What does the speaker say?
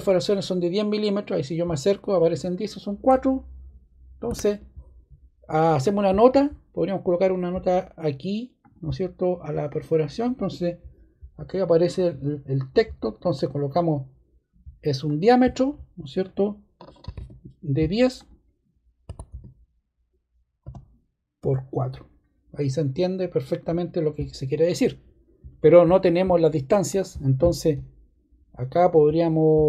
perforaciones son de 10 milímetros. Ahí si yo me acerco aparecen 10, son 4. Entonces hacemos una nota, podríamos colocar una nota aquí, ¿no es cierto?, a la perforación. Entonces aquí aparece el texto, entonces colocamos, es un diámetro, ¿no es cierto?, de 10 por 4. Ahí se entiende perfectamente lo que se quiere decir, pero no tenemos las distancias. Entonces acá podríamos